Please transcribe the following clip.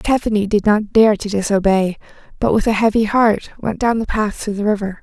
Tephany did not dare to disobey, but with a heavy heart went down the path to the river.